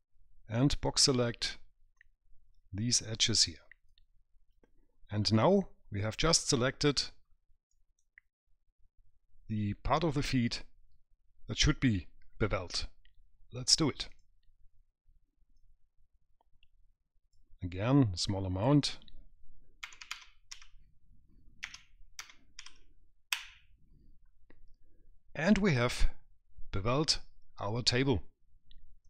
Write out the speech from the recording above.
and box select these edges here. And now we have just selected the part of the feet that should be beveled. Let's do it. Again, small amount. And we have beveled our table.